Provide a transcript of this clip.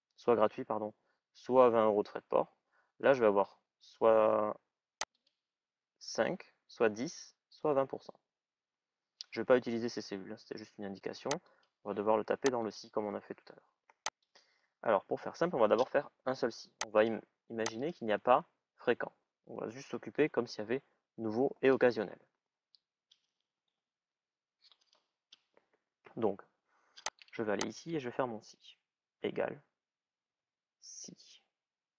soit gratuit, pardon, soit 20 € de frais de port. Là, je vais avoir soit 5, soit 10, soit 20%. Je ne vais pas utiliser ces cellules, c'était juste une indication. On va devoir le taper dans le si comme on a fait tout à l'heure. Alors, pour faire simple, on va d'abord faire un seul si. On va imaginer qu'il n'y a pas fréquent. On va juste s'occuper comme s'il y avait nouveau et occasionnel. Donc, je vais aller ici et je vais faire mon si. Égale si.